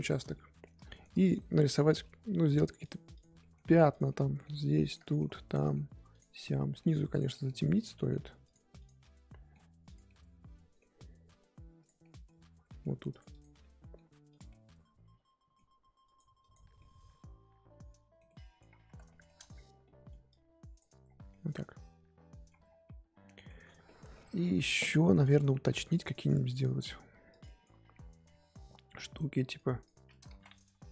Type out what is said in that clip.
участок и нарисовать, ну, сделать какие-то пятна там, здесь, тут, там, сям. Снизу, конечно, затемнить стоит. Вот тут. Вот так. И еще, наверное, уточнить, какие-нибудь сделать штуки, типа